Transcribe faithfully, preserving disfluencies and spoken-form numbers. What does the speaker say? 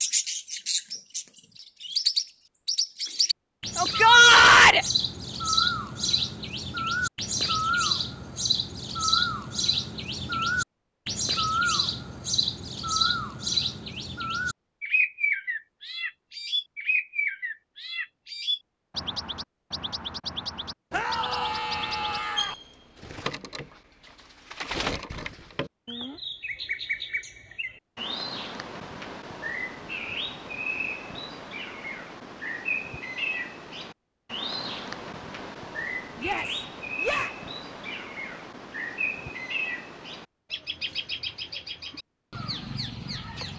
Oh, God! Yes! Yeah!